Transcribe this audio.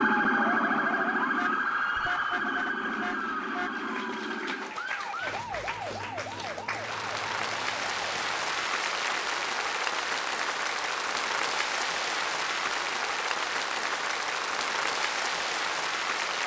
(no speech)